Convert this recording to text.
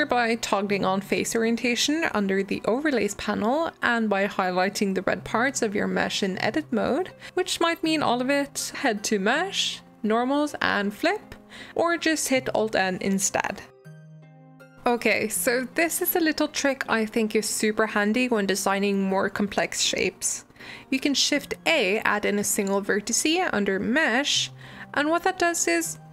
by toggling on face orientation under the overlays panel and by highlighting the red parts of your mesh in edit mode, which might mean all of it, head to mesh, normals and flip, or just hit Alt-N instead. Okay, so this is a little trick I think is super handy when designing more complex shapes. You can Shift A, add in a single vertex under mesh, and what that does is